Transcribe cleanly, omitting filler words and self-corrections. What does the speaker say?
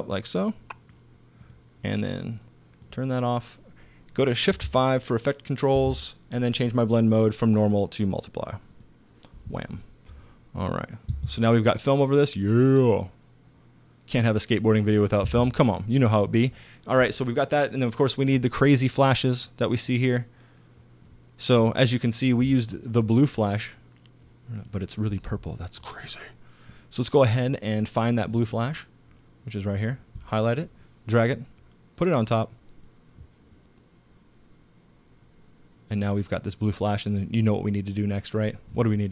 like so, and then turn that off. Go to Shift 5 for effect controls, and then change my blend mode from normal to multiply. Wham. All right, so now we've got film over this. Yeah. Can't have a skateboarding video without film. Come on, you know how it be. All right, so we've got that, and then of course we need the crazy flashes that we see here. So as you can see, we used the blue flash, but it's really purple. That's crazy. So let's go ahead and find that blue flash, which is right here. Highlight it, drag it, put it on top. And now we've got this blue flash, and then you know what we need to do next, right? What do we need?